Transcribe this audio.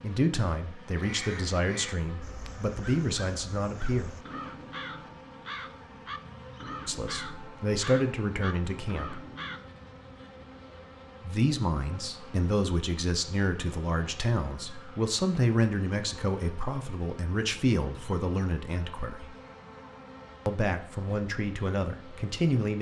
In due time, they reach the desired stream, but the beaver signs did not appear. Useless. They started to return into camp. These mines, and those which exist nearer to the large towns, will someday render New Mexico a profitable and rich field for the learned antiquary. Back from one tree to another, continually